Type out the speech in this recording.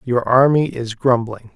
Your army is grumbling.